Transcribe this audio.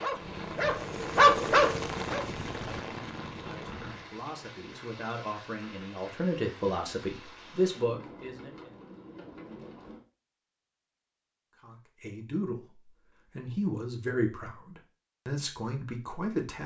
Philosophies without offering any alternative philosophy. This book is an attempt. Cock-a-doodle, and he was very proud. And it's going to be quite a task